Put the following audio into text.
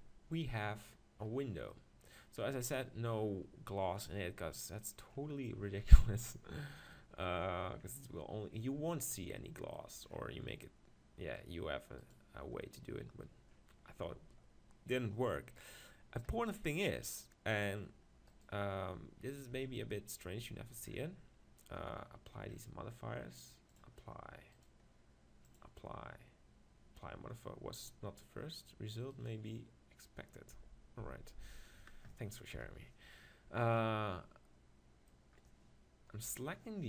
we have a window. So as I said, no gloss in it, because that's totally ridiculous. Because you won't see any gloss, or you make it, yeah, you have a way to do it, but I thought it didn't work. Important thing is, and this is maybe a bit strange, you never see it. Apply these modifiers. Apply modifier was not the first result, maybe expected. All right, thanks for sharing me. I'm selecting